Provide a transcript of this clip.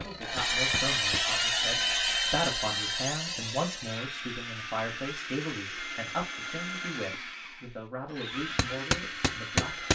Hope he's not more stone here, Otto said, spat upon his hands, and once more, stooping in the fireplace, gave a leap, and up the chimney he went, with a rattle of loose mortar and the black